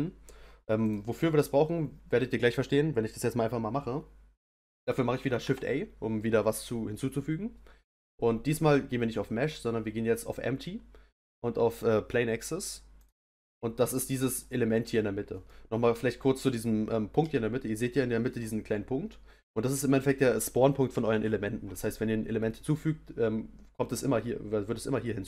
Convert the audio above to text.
Wofür wir das brauchen, werdet ihr gleich verstehen, wenn ich das jetzt mal einfach mal mache. Dafür mache ich wieder Shift-A, um wieder was hinzuzufügen. Und diesmal gehen wir nicht auf Mesh, sondern wir gehen jetzt auf Empty und auf Plane Axis. Und das ist dieses Element hier in der Mitte. Nochmal vielleicht kurz zu diesem Punkt hier in der Mitte. Ihr seht ja in der Mitte diesen kleinen Punkt. Und das ist im Endeffekt der Spawn-Punkt von euren Elementen. Das heißt, wenn ihr ein Element hinzufügt, wird es immer hier hinzugefügt.